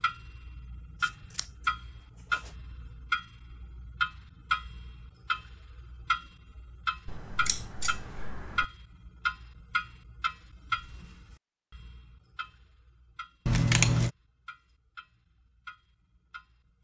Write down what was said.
(no speech)